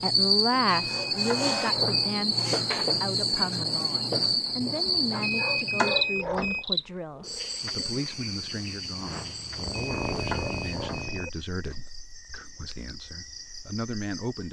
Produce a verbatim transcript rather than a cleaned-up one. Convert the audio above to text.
At last, Lily got the dancers out upon the lawn, and then they managed to go through one quadrille. With the policeman and the stranger gone, the lower portion of the mansion appeared deserted, was the answer. Another man opened